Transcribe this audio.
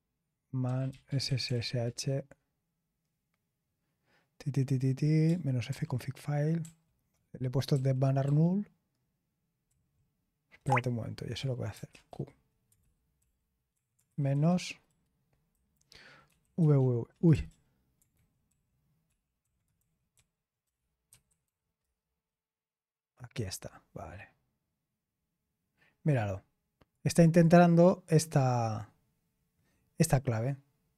man ssh -f config file. Le he puesto de banner null. Espérate un momento, ya sé lo que voy a hacer. Q menos www. Uy. Aquí está, vale. Míralo. Está intentando esta clave.